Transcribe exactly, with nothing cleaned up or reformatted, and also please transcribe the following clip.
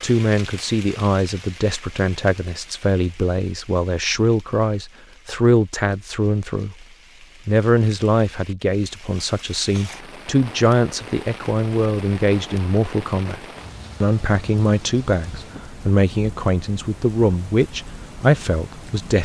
Two men could see the eyes of the desperate antagonists fairly blaze, while their shrill cries thrilled Tad through and through. Never in his life had he gazed upon such a scene, two giants of the equine world engaged in mortal combat. Unpacking my two bags and making acquaintance with the room which, I felt, was destined